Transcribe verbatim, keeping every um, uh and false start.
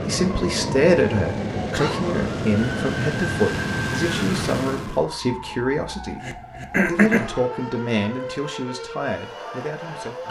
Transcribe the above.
He simply stared at her, clicking her in from head to foot, as if she was some repulsive curiosity. He let her talk and demand until she was tired, without himself